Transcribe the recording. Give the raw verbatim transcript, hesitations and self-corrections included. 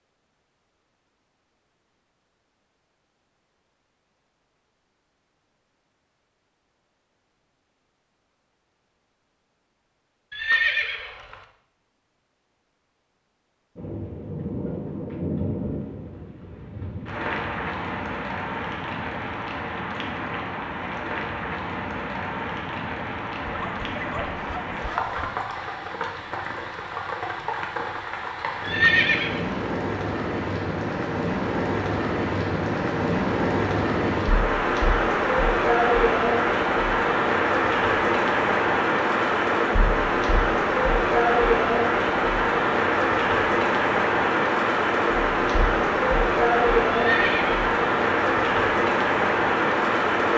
(no speech)